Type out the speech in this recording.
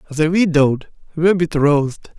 The widowed were betrothed